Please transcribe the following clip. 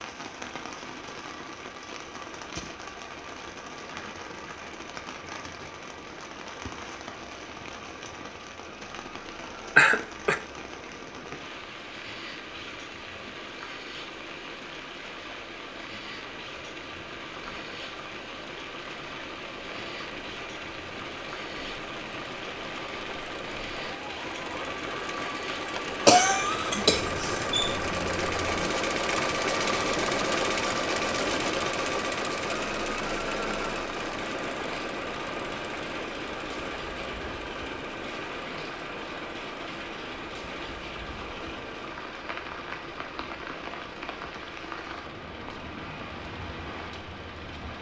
(no speech)